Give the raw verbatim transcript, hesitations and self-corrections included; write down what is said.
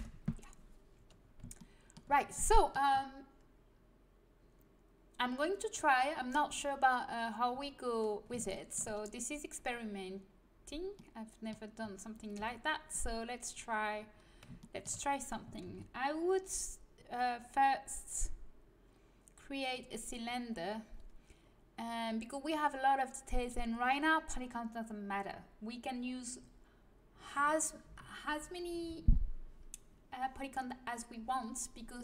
yeah. Right, so um, I'm going to try, I'm not sure about uh, how we go with it. So this is experimenting. I've never done something like that. So let's try, let's try something. I would uh, first create a cylinder. Um, because we have a lot of details, and right now polygon doesn't matter. We can use as as many uh, polygon as we want, because